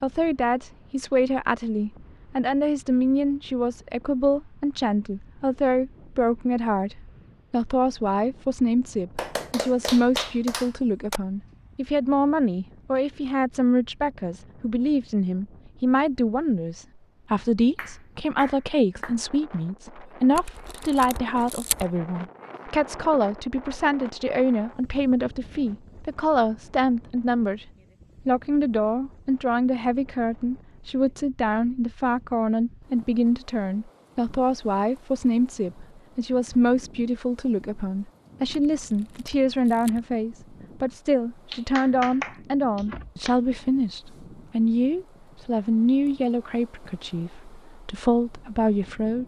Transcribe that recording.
Although dead, he swayed her utterly, and under his dominion she was equable and gentle, although broken at heart. Now Thor's wife was named Sib, and she was most beautiful to look upon. If he had more money, or if he had some rich backers who believed in him, he might do wonders. After these came other cakes and sweetmeats, enough to delight the heart of everyone. A cat's collar to be presented to the owner on payment of the fee, the collar stamped and numbered. Locking the door and drawing the heavy curtain, she would sit down in the far corner and begin to turn. Now Thor's wife was named Sib, and she was most beautiful to look upon. As she listened, the tears ran down her face, but still she turned on and on. It shall be finished, and you shall have a new yellow crape kerchief to fold about your throat